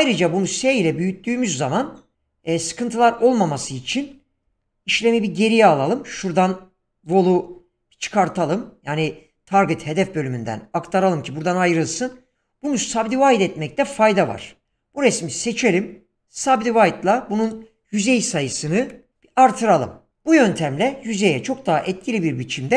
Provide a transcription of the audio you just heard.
Ayrıca bunu S ile büyüttüğümüz zaman sıkıntılar olmaması için işlemi bir geriye alalım. Şuradan vol'u çıkartalım. Yani target hedef bölümünden aktaralım ki buradan ayrılsın. Bunu subdivide etmekte fayda var. Bu resmi seçelim. Subdivide ile bunun yüzey sayısını artıralım. Bu yöntemle yüzeye çok daha etkili bir biçimde